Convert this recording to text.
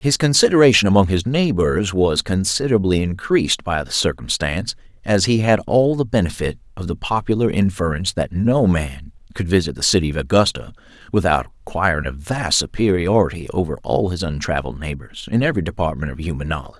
His consideration among his neighbors was considerably increased by the circumstance, as he had all the benefit of the popular inference that no man could visit the city of Augusta without acquiring a vast superiority over all his untraveled neighbors in every department of human knowledge.